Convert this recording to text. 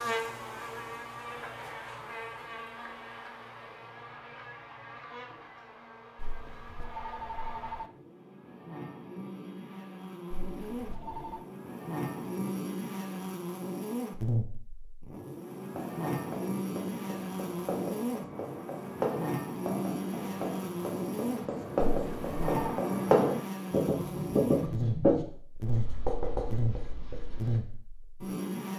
(no speech)